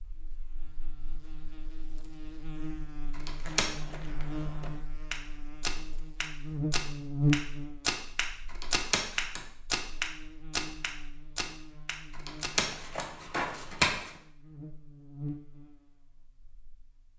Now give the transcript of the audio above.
(no speech)